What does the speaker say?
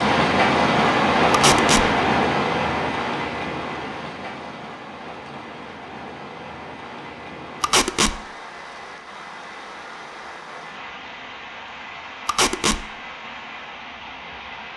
(no speech)